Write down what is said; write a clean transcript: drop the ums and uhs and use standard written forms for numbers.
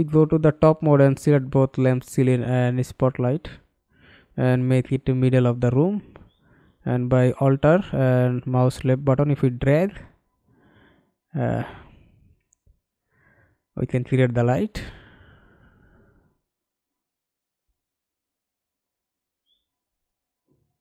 Go to the top mode and select both lamp, ceiling and spotlight and make it the middle of the room, and by alter and mouse left button, if we drag we can create the light.